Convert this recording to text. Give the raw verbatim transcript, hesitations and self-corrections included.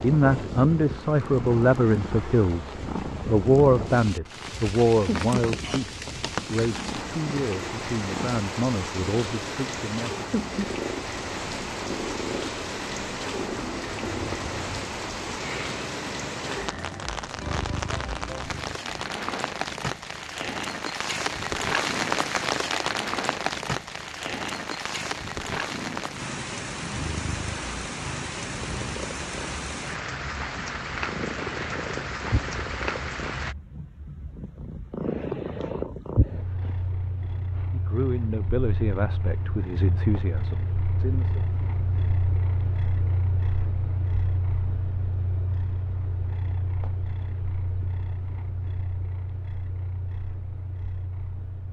In that undecipherable labyrinth of hills, a war of bandits, a war of wild beasts, raged two years between the Grand Monarch with all his troops and mercenaries. Nobility of aspect with his enthusiasm.